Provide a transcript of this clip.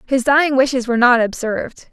His dying wishes were not observed.